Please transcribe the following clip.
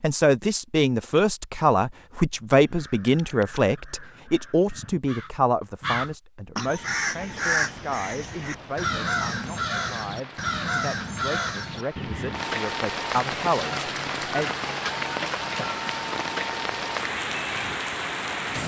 And so this being the first colour which vapours begin to reflect, it ought to be the colour of the finest and most transparent skies in which vapours are not derived to that greatness requisite to reflect other colours.